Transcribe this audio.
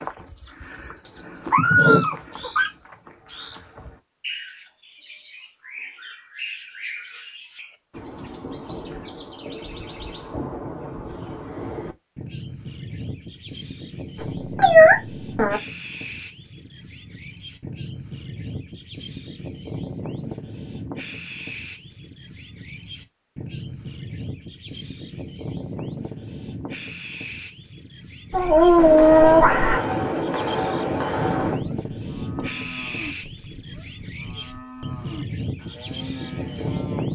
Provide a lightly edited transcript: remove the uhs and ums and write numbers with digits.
(no speech)